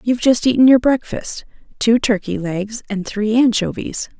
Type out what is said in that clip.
You've just eaten your breakfast, 2 turkey legs and 3 anchovies.